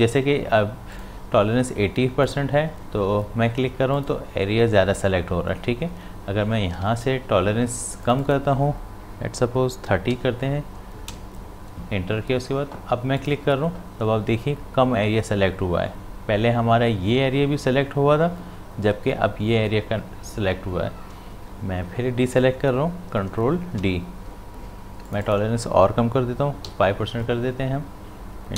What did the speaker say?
जैसे कि अब टॉलरेंस 80% है तो मैं क्लिक करूँ तो एरिया ज़्यादा सेलेक्ट हो रहा है, ठीक है। अगर मैं यहाँ से टॉलरेंस कम करता हूँ, लेट्स सपोज 30 करते हैं, एंटर किया, उसके बाद अब मैं क्लिक कर रहा हूँ तब आप देखिए कम एरिया सेलेक्ट हुआ है। पहले हमारा ये एरिया भी सेलेक्ट हुआ था, जबकि अब ये एरिया का सेलेक्ट हुआ है। मैं फिर डीसेलेक्ट कर रहा हूँ, कंट्रोल D। मैं टॉलरेंस और कम कर देता हूँ, 5% कर देते हैं हम,